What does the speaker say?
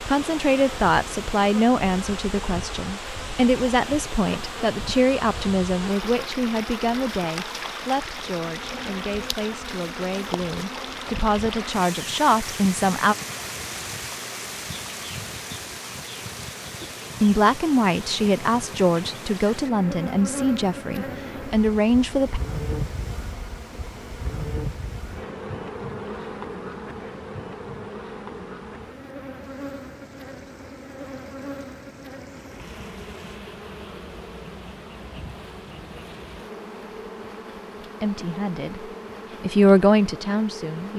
Concentrated thought supplied no answer to the question, and it was at this point that the cheery optimism with which we had begun the day left George and gave place to a grey gloom, to posit a charge of shot in some In black and white she had asked George to go to London and see Geoffrey, and arrange for the empty-handed. If you are going to town soon,